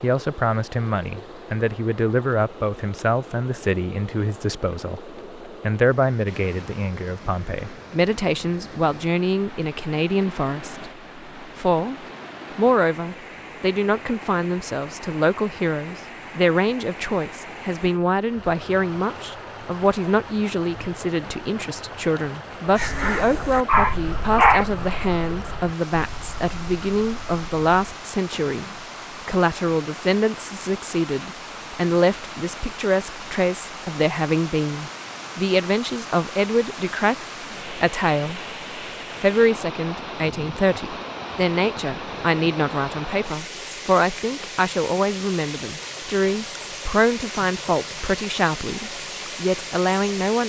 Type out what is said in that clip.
He also promised him money, and that he would deliver up both himself and the city into his disposal, and thereby mitigated the anger of Pompey. Meditations while journeying in a Canadian forest. 4. Moreover, they do not confine themselves to local heroes. Their range of choice has been widened by hearing much of what is not usually considered to interest children. Thus, the Oakwell property passed out of the hands of the Batts at the beginning of the last century. Collateral descendants succeeded, and left this picturesque trace of their having been. The Adventures of Edward de Crac, a Tale, February 2nd, 1830. Their nature I need not write on paper, for I think I shall always remember them. History, prone to find fault pretty sharply, yet allowing no one